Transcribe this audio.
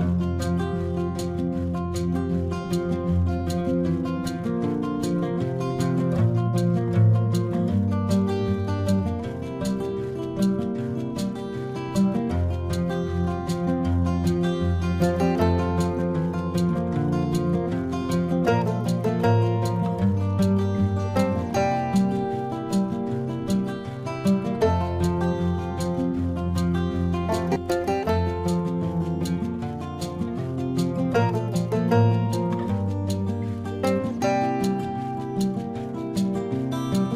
(no speech)